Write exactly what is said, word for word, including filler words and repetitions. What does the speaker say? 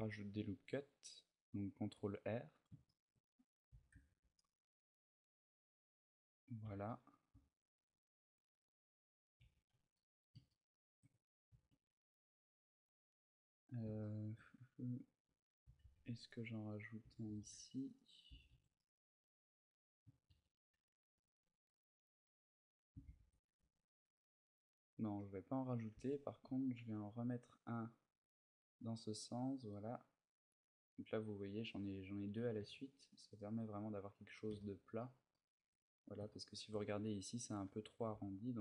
rajoute des loop cuts, donc contrôle R. Voilà. Euh, Est-ce que j'en rajoute un ici? Non, je vais pas en rajouter. Par contre, je vais en remettre un dans ce sens. Voilà. Donc là, vous voyez, j'en ai, j'en ai deux à la suite. Ça permet vraiment d'avoir quelque chose de plat. Voilà, parce que si vous regardez ici, c'est un peu trop arrondi. Donc